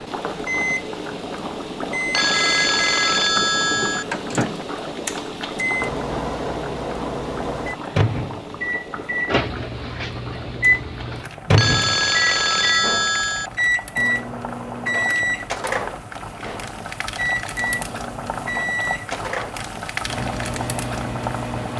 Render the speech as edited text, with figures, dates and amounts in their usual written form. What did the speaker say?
(no speech)